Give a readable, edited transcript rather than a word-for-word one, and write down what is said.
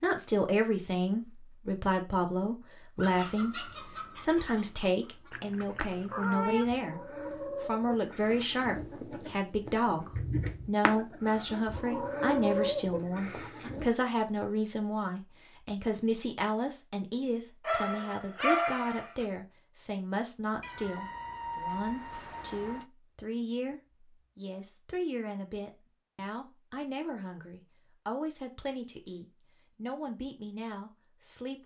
Not steal everything, replied Pablo, laughing. Sometimes take and no pay when nobody there. Farmer look very sharp. Have big dog. No, Master Humphrey, I never steal more, 'cause I have no reason why, and 'cause Missy Alice and Edith tell me how the good God up there say must not steal. 1, 2, 3 year? Yes, 3 year and a bit. Now, I never hungry. Always had plenty to eat. No one beat me now. Sleep